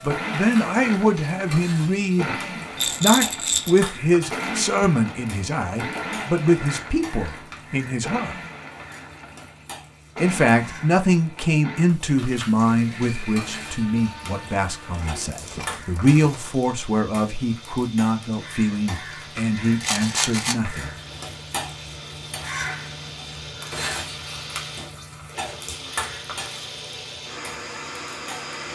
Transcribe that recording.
But then I would have him read, not with his sermon in his eye, but with his people in his heart. In fact, nothing came into his mind with which to meet what Bascom said, the real force whereof he could not help feeling, and he answered nothing.